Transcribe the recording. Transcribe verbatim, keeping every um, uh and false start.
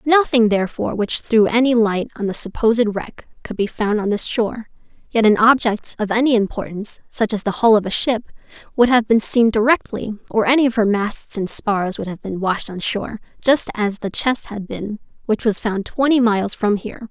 Nothing, therefore, which threw any light on the supposed wreck could be found on this shore, yet an object of any importance, such as the hull of a ship, would have been seen directly, or any of her masts and spars would have been washed on shore, just as the chest had been, which was found twenty miles from here.